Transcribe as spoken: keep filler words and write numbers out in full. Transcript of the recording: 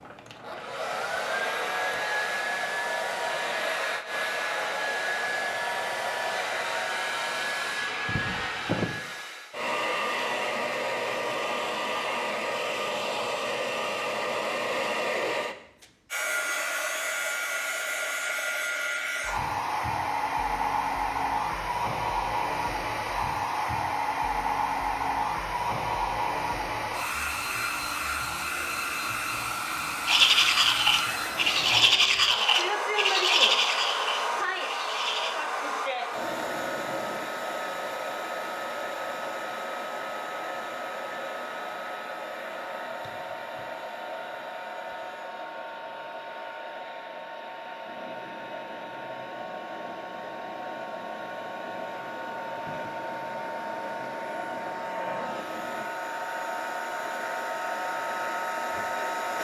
(no speech)